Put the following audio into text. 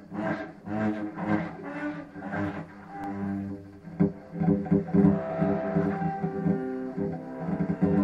(no speech)